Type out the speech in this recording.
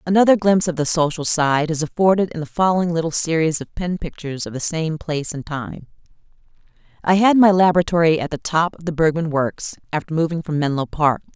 Another glimpse of the social side is afforded in the following little series of pen pictures of the same place and time. I had my laboratory at the top of the Bergman Works after moving from Menlo Park